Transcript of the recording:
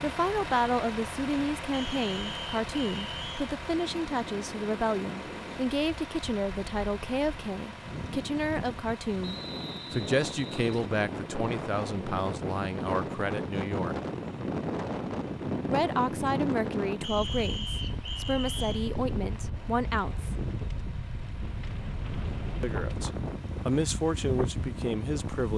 The final battle of the Sudanese campaign, Khartoum, put the finishing touches to the rebellion and gave to Kitchener the title K of K, Kitchener of Khartoum. Suggest you cable back the 20,000 pounds lying our credit New York. Red oxide of mercury 12 grains. Spermaceti ointment 1 ounce. Cigarettes, a misfortune which became his privilege.